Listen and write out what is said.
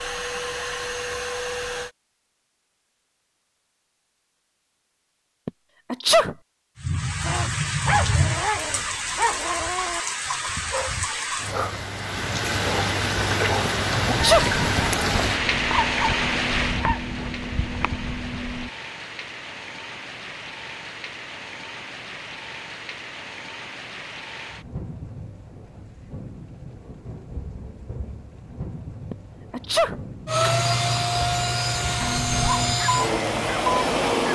Achoo! Achoo! Achoo!